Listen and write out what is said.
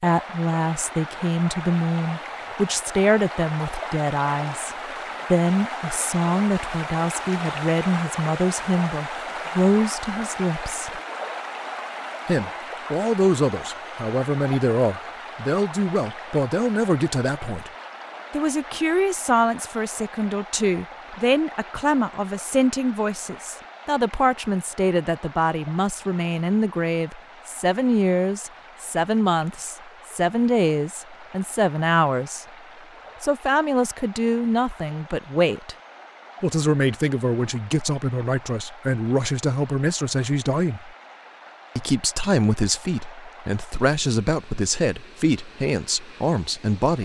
At last they came to the moon, which stared at them with dead eyes. Then a song that Twardowski had read in his mother's hymn book rose to his lips. Him, all those others, however many there are, they'll do well, but they'll never get to that point. There was a curious silence for a second or two, then a clamour of assenting voices. Now the parchment stated that the body must remain in the grave 7 years, 7 months, 7 days, and 7 hours. So Famulus could do nothing but wait. What does her maid think of her when she gets up in her nightdress and rushes to help her mistress as she's dying? He keeps time with his feet, and thrashes about with his head, feet, hands, arms, and body.